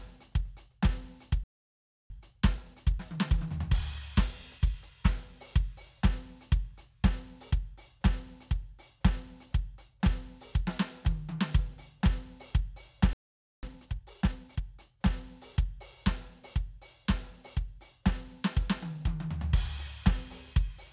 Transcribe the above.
(no speech)